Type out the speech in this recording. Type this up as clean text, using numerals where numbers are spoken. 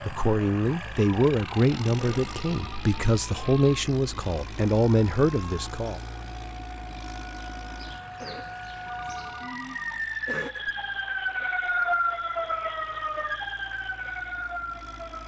Accordingly, they were a great number that came, because the whole nation was called, and all men heard of this call.